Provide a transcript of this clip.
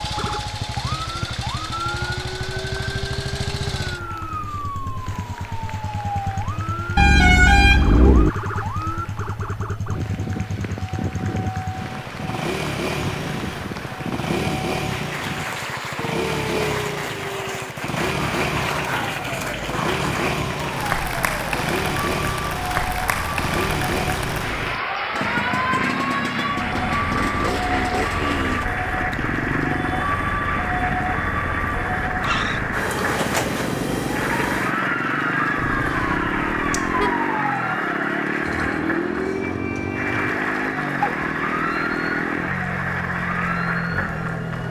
(no speech)